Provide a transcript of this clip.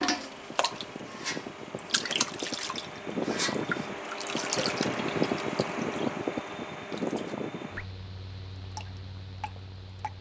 (no speech)